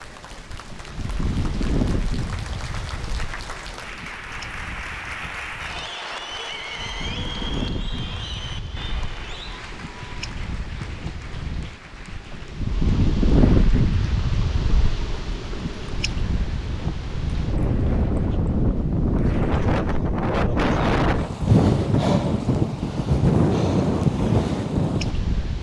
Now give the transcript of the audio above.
(no speech)